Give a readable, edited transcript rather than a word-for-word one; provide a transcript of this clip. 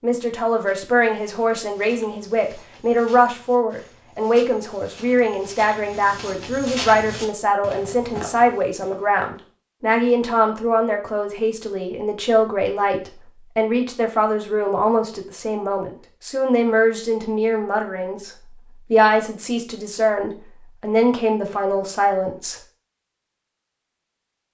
Mr. Tulliver, spurring his horse and raising his whip, made a rush forward, and Wakem's horse, rearing and staggering backward, threw his rider from the saddle and sent him sideways on the ground. Maggie and Tom threw on their clothes hastily in the chill grey light, and reached their father's room almost at the same moment. Soon they merged into mere mutterings. The eyes had ceased to discern, and then came the final silence.